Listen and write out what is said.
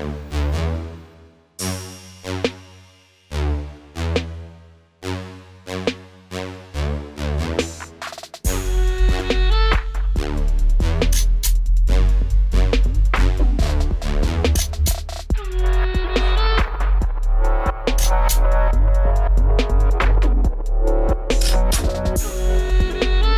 (no speech)